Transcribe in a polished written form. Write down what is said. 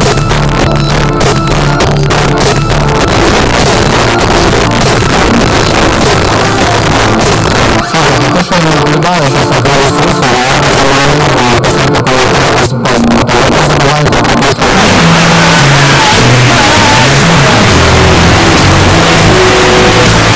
(no speech)